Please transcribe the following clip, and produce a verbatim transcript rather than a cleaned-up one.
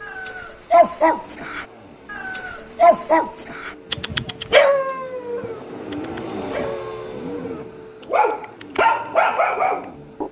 (no speech)